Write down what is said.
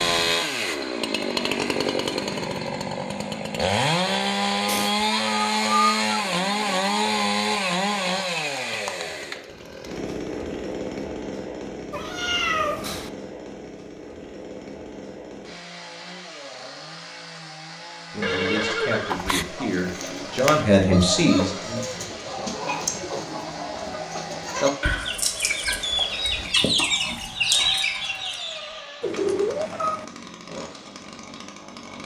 Here, John had him seized.